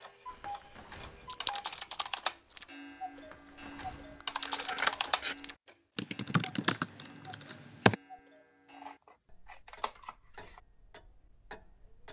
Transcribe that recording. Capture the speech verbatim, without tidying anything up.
(no speech)